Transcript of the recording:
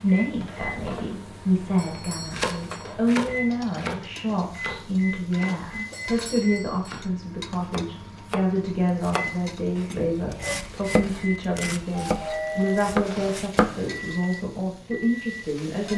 "Nay, fair lady," he said gallantly, "only an arrow shot into the air." Just here the occupants of the cottage gathered together after their day's labour, talking to each other within, and the rattle of their supper plates was also so interesting as